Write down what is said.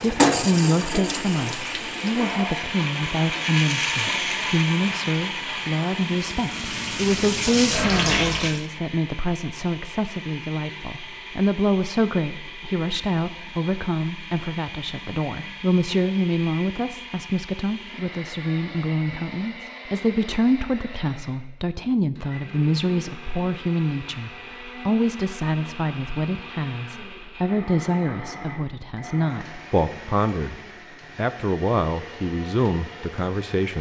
Different in North Lake Vermont, you will have a king without a minister, whom you may serve, love, and respect. It was those big, terrible old days that made the present so excessively delightful, and the blow was so great, he rushed out, overcome, and forgot to shut the door. "Will monsieur remain long with us?" asked Mousqueton, with a serene and glowing countenance. As they returned toward the castle, D'Artagnan thought of the miseries of poor human nature, always dissatisfied with what it has, ever desirous of what it has not. Falk pondered. After a while, he resumed the conversation